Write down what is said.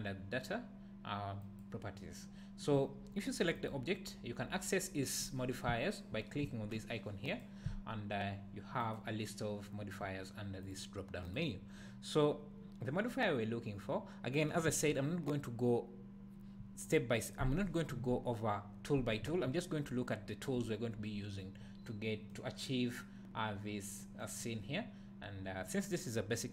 data properties. So if you select the object, you can access its modifiers by clicking on this icon here, and you have a list of modifiers under this drop down menu. So the modifier we're looking for, again, as I said, I'm not going to go step by step. I'm not going to go over tool by tool. I'm just going to look at the tools we're going to be using to achieve this scene here. And since this is a basic